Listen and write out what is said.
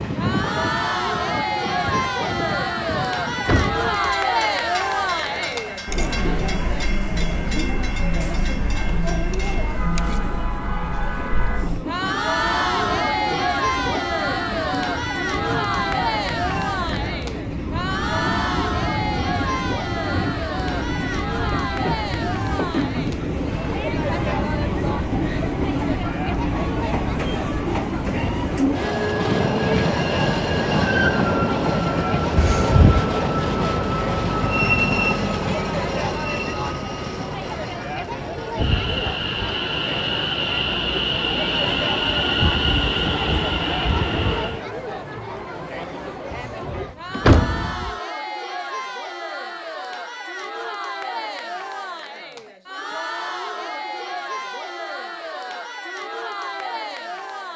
(no speech)